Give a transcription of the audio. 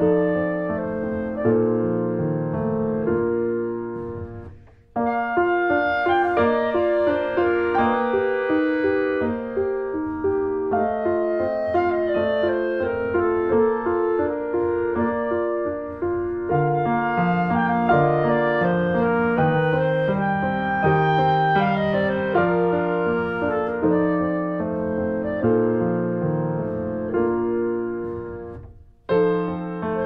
(no speech)